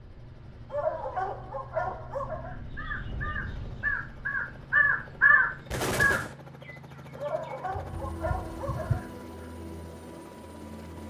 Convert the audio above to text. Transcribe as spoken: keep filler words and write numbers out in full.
(no speech)